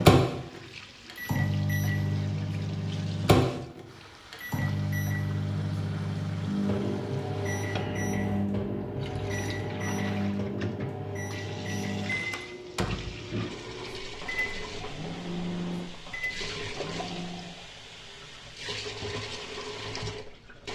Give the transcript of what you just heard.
(no speech)